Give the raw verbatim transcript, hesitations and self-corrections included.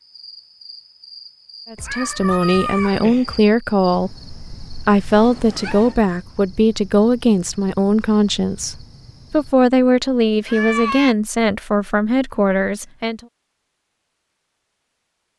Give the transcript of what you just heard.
That's testimony and my own clear call. I felt that to go back would be to go against my own conscience. Before they were to leave, he was again sent for from headquarters and